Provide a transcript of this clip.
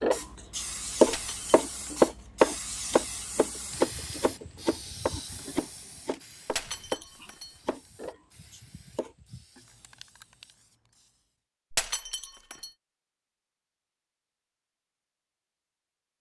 (no speech)